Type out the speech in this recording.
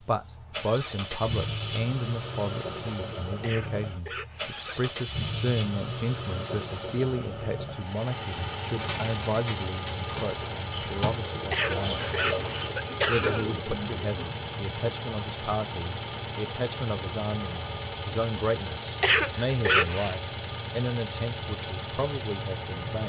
but both in public and in the fog appeared on every occasion to express his concern that gentlemen so sincerely attached to monarchy should unadvisedly and prerogative of alliance, whether he would put to hazard the attachment of his party, the attachment of his army, his own greatness, may have been right, in an attempt which would probably have been vain,